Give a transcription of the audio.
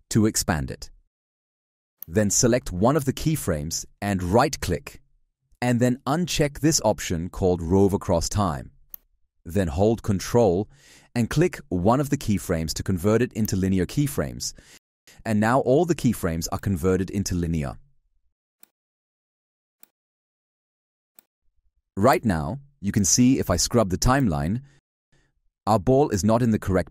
to expand it. Then select one of the keyframes and right-click, and then uncheck this option called Rove Across Time. Then hold Ctrl and click one of the keyframes to convert it into linear keyframes. And now all the keyframes are converted into linear. Right now, you can see if I scrub the timeline, our ball is not in the correct